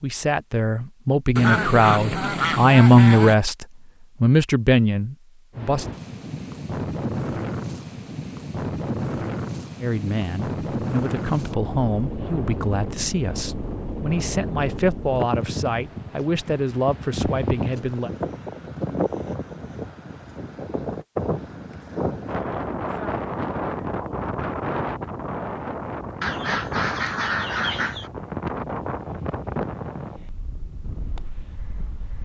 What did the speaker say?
We sat there, moping in a crowd, I among the rest, when Mr. Benyon married man, and with a comfortable home, he will be glad to see us. When he sent my 5th ball out of sight, I wished that his love for swiping had been left.